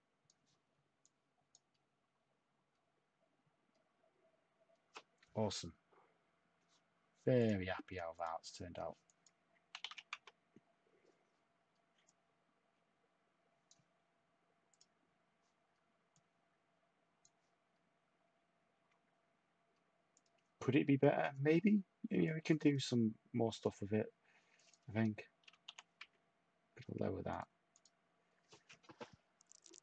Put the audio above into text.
Awesome. Very happy how that's turned out. Could it be better? Maybe. Yeah, we can do some more stuff with it, I think. Lower that.